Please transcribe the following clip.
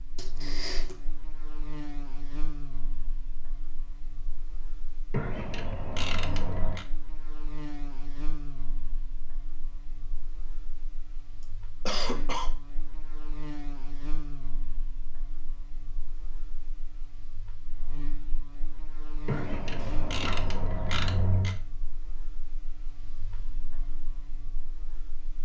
(no speech)